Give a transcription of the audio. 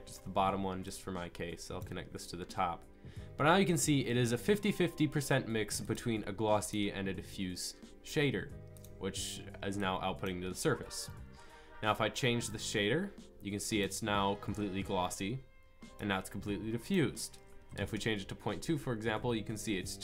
just the bottom one just for my case. I'll connect this to the top. But now you can see it is a 50-50% mix between a glossy and a diffuse shader, which is now outputting to the surface. Now if I change the shader, you can see it's now completely glossy, and now it's completely diffused. And if we change it to 0.2, for example, you can see it's